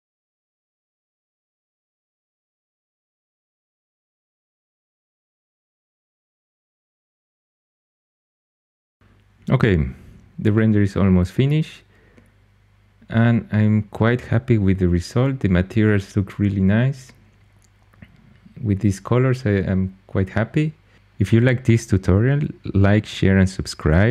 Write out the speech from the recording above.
Okay, the render is almost finished and I'm quite happy with the result. The materials look really nice. With these colors I am quite happy. If you like this tutorial, like, share and subscribe.